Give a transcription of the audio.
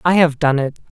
I have done it.